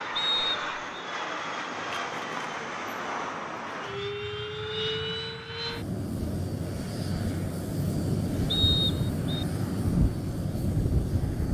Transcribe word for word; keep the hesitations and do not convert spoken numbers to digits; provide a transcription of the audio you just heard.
(no speech)